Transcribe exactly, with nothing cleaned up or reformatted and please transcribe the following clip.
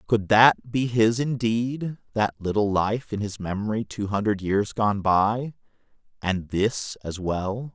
Could that be his indeed, that little life in his memory two hundred years gone by, and this as well?